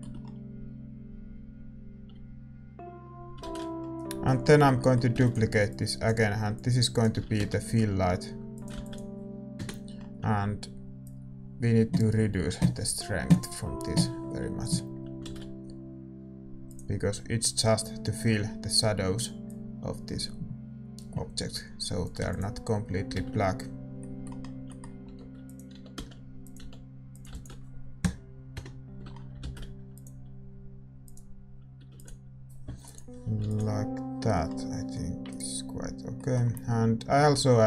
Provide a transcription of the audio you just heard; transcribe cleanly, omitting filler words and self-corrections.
And then I'm going to duplicate this again, and this is going to be the fill light. And we need to reduce the strength from this very much, because it's just to fill the shadows of this object, so they are not completely black. Like that, I think is quite okay. And I also